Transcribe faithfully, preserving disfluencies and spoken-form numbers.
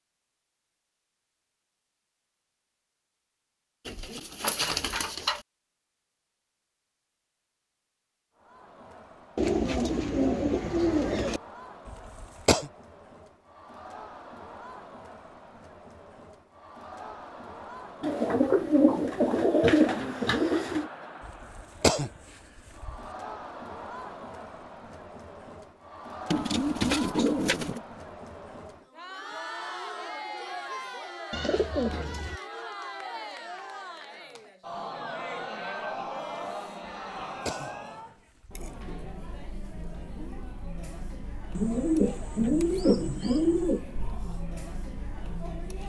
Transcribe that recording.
Mm-hmm.